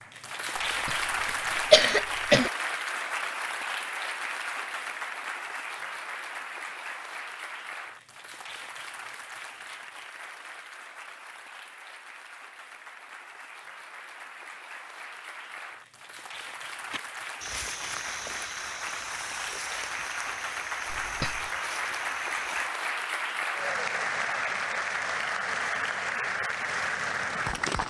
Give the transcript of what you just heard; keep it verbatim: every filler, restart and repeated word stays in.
you